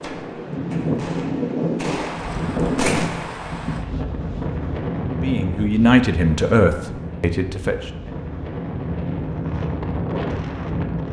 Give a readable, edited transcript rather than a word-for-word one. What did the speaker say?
Being who united him to Earth, to fetch